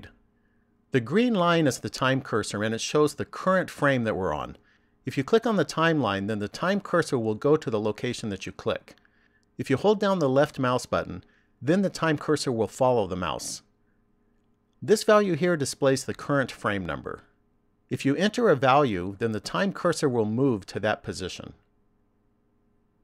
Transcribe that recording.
The green line is the time cursor, and it shows the current frame that we're on. If you click on the timeline, then the time cursor will go to the location that you click. If you hold down the left mouse button, then the time cursor will follow the mouse. This value here displays the current frame number. If you enter a value, then the time cursor will move to that position.